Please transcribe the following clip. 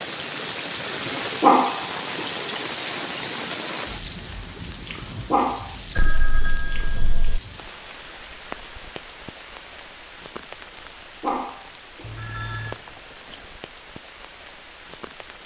(no speech)